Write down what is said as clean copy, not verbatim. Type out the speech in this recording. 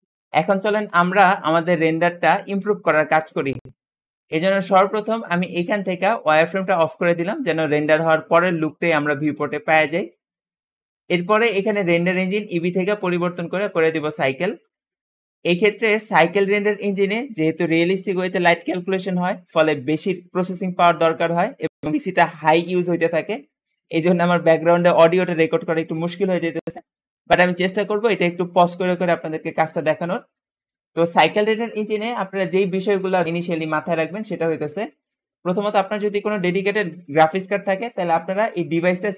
এখন চলেন আমরা আমাদের রেন্ডারটা ইমপ্রুভ করার কাজ করি। এজন্য সর্বপ্রথম আমি এখান থেকে ওয়্যারফ্রেমটা অফ করে দিলাম যেন রেন্ডার হওয়ার পরের লুকটাই আমরা ভিউপোর্টে পেয়ে যাই। এরপরে এখানে রেন্ডার ইঞ্জিন ইবি থেকে পরিবর্তন করে দিব সাইকেল। এই ক্ষেত্রে সাইকেল রেন্ডার ইঞ্জিনে যেহেতু রিয়েলিস্টিক ওয়েতে লাইট ক্যালকুলেশন হয়, ফলে বেশি প্রসেসিং পাওয়ার দরকার হয় এবং পিসিটা হাই ইউজ হইতে থাকে। এই জন্য আমার ব্যাকগ্রাউন্ডে অডিওটা রেকর্ড করা একটু মুশকিল হয়ে যেতেছে, বাট আমি চেষ্টা করব এটা একটু পজ করে আপনাদেরকে কাজটা দেখানোর। তো সাইকেল রেন্ডার ইঞ্জিনে আপনারা যেই বিষয়গুলো ইনিশিয়ালি মাথায় রাখবেন সেটা হইতেছে, প্রথমত আপনার যদি কোনো ডেডিকেটেড গ্রাফিক্স কার্ড থাকে তাহলে আপনারা এই ডিভাইসটা